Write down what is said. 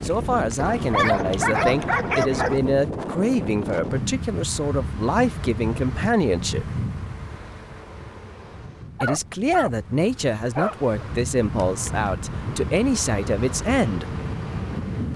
So far as I can analyze the thing, it has been a craving for a particular sort of life-giving companionship. It is clear that nature has not worked this impulse out to any sight of its end.